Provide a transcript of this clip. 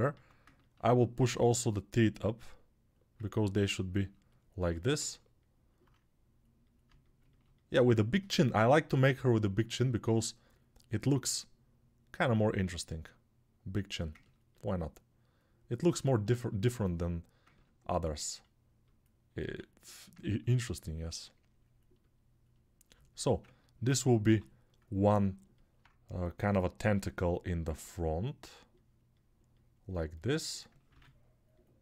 I will push also the teeth up, because they should be like this. Yeah, with a big chin. I like to make her with a big chin because it looks kind of more interesting. Big chin. Why not? It looks more different than others. Interesting, yes. So, this will be one kind of a tentacle in the front. Like this.